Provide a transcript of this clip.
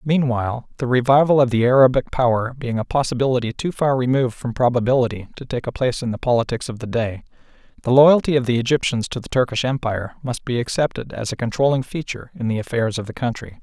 Meanwhile, the revival of the Arabic power being a possibility too far removed from probability to take a place in the politics of the day, the loyalty of the Egyptians to the Turkish Empire must be accepted as a controlling feature in the affairs of the country.